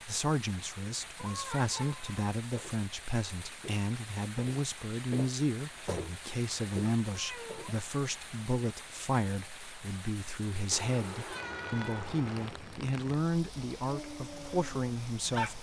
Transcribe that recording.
The sergeant's wrist was fastened to that of the French peasant, and it had been whispered in his ear that in case of an ambush, the first bullet fired would be through his head. In Bohemia, he had learned the art of quartering himself